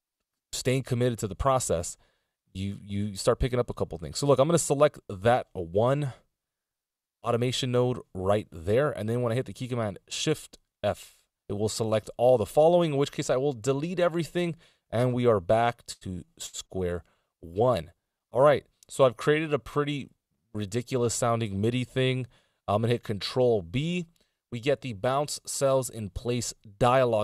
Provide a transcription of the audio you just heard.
staying committed to the process, you start picking up a couple things. So look, I'm going to select that one automation node right there. And then when I hit the key command Shift F, it will select all the following, in which case I will delete everything. And we are back to square one. All right. So I've created a pretty ridiculous sounding MIDI thing. I'm going to hit Control B. We get the bounce cells in place dialog